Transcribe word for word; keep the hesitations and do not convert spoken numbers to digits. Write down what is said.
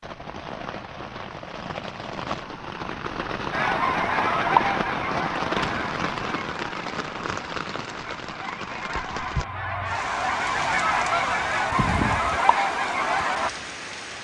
(no speech)